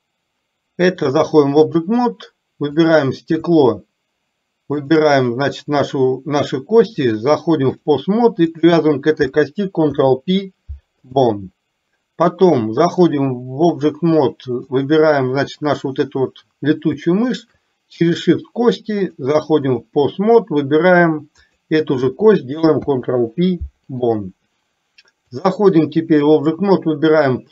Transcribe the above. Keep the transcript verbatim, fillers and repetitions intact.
Это заходим в Object Mode, выбираем стекло, выбираем, значит, нашу, наши кости, заходим в Pose Mode и привязываем к этой кости контрол-P Bone. Потом заходим в Object Mode, выбираем, значит, нашу вот эту вот летучую мышь, через Shift кости, заходим в Pose Mode, выбираем эту же кость, делаем контрол-P Bone. Заходим теперь в Object Mode, выбираем